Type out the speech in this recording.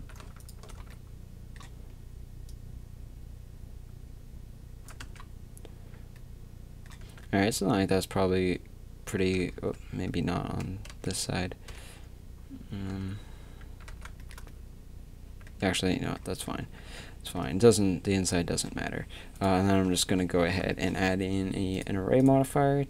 Alright, so like that's probably pretty, oh, maybe not on this side. Actually, no, that's fine. It's fine. The inside doesn't matter. And then I'm just going to go ahead and add in an array modifier